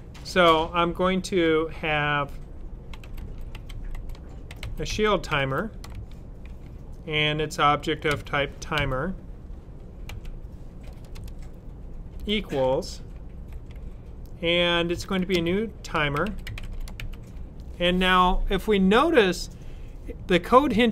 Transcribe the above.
So I'm going to have a shield timer, and its object of type timer equals, and it's going to be a new timer. And now if we notice, the code